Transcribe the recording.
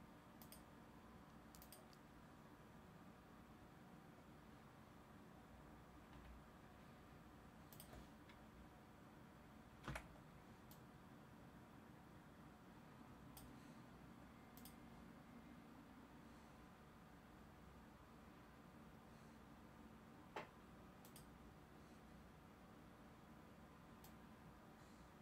(no speech)